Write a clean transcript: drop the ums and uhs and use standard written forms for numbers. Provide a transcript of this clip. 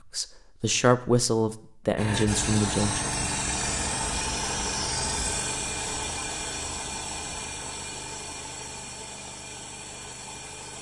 the sharp whistle of the engines from the junction.